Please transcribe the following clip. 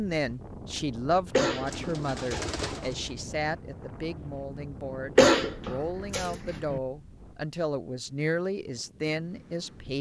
And then she loved to watch her mother as she sat at the big molding board, rolling out the dough until it was nearly as thin as paper.